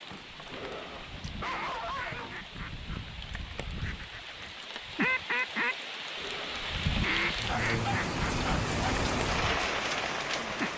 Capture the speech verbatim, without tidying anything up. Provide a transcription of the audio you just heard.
(no speech)